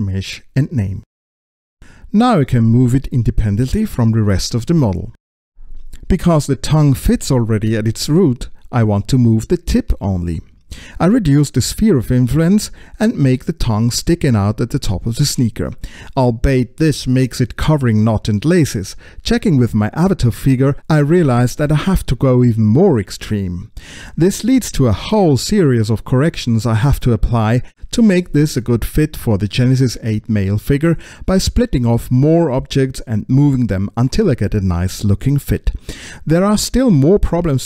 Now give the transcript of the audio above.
mesh and name. Now I can move it independently from the rest of the model. Because the tongue fits already at its root, I want to move the tip only. I reduce the sphere of influence and make the tongue sticking out at the top of the sneaker, albeit this makes it covering knot and laces. Checking with my avatar figure, I realize that I have to go even more extreme. This leads to a whole series of corrections I have to apply to make this a good fit for the Genesis 8 male figure by splitting off more objects and moving them until I get a nice looking fit. There are still more problems